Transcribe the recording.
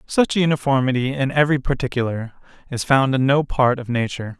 Such uniformity in every particular is found in no part of nature.